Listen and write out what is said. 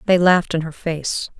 They laughed in her face.